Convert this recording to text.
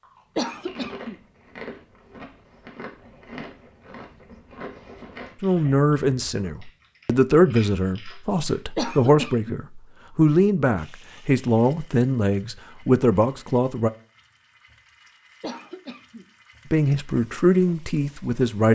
Oh, nerve and sinew. The third visitor, Fawcett, the horsebreaker, who leaned back, his long, thin legs with their boxcloth wrapping his protruding teeth with his right